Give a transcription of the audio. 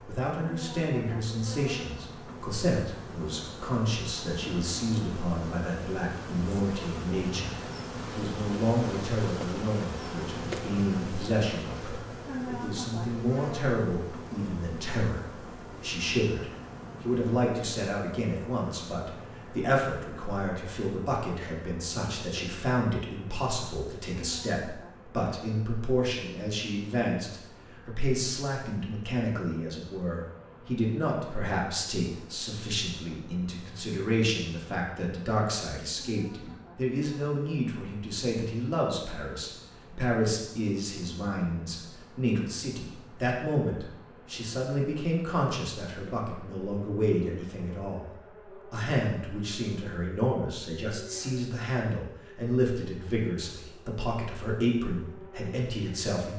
Without understanding her sensations, Cosette was conscious that she was seized upon by that black enormity of nature. It was no longer terrible alone, which was gaining possession of her. It was something more terrible even than terror. She shivered. He would have liked to set out again at once, but the effort required to fill the bucket had been such that she found it impossible to take a step. But in proportion as she advanced, her pace slackened mechanically, as it were. He did not, perhaps, take sufficiently into consideration the fact that the dark side escaped him. There is no need for him to say that he loves Paris. Paris is his mind's natal city. That moment, she suddenly became conscious that her bucket no longer weighed anything at all. A hand, which seemed to her enormous, had just seized the handle and lifted it vigorously. The pocket of her apron had emptied itself